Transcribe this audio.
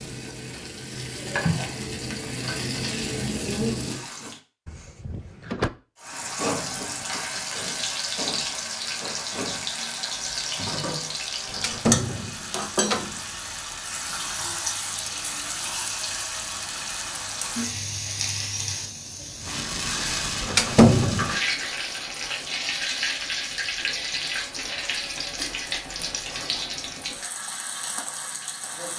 (no speech)